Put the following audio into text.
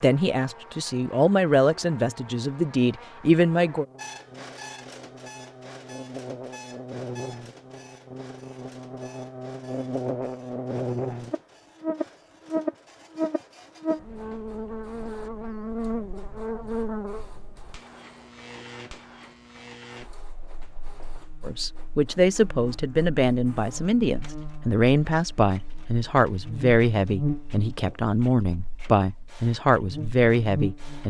Then he asked to see all my relics and vestiges of the deed, even my which they supposed had been abandoned by some Indians. And the rain passed by, and his heart was very heavy, and he kept on mourning. And his heart was very heavy, and